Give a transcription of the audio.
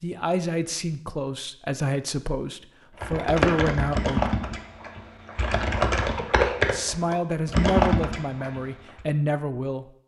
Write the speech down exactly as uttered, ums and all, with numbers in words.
The eyes I had seen closed, as I had supposed. Forever were now open. A smile that has never left my memory, and never will.